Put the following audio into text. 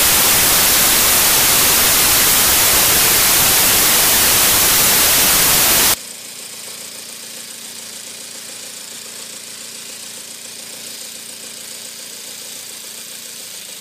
(no speech)